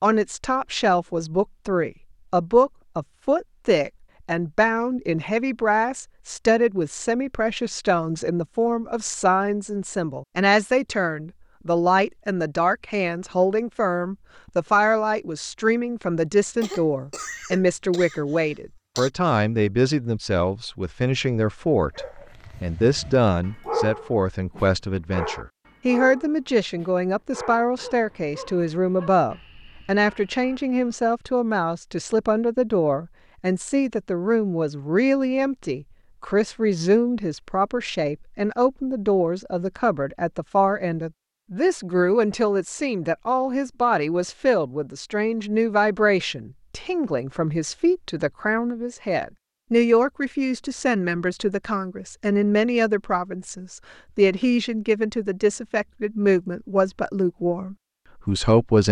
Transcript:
On its top shelf was Book 3, a book a foot thick and bound in heavy brass, studded with semi-precious stones in the form of signs and symbols. And as they turned, the light and the dark hands holding firm, the firelight was streaming from the distant door, and Mr. Wicker waited. For a time they busied themselves with finishing their fort, and this done, set forth in quest of adventure. He heard the magician going up the spiral staircase to his room above, and after changing himself to a mouse to slip under the door and see that the room was really empty, Chris resumed his proper shape and opened the doors of the cupboard at the far end of. This grew until it seemed that all his body was filled with the strange new vibration, tingling from his feet to the crown of his head. New York refused to send members to the Congress, and in many other provinces, the adhesion given to the disaffected movement was but lukewarm. Whose hope was